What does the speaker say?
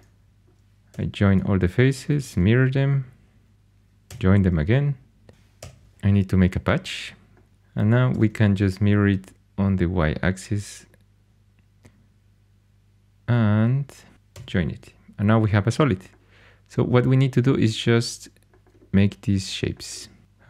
I join all the faces, mirror them, join them again. I need to make a patch. And now we can just mirror it on the y-axis and join it. And now we have a solid. So what we need to do is just make these shapes.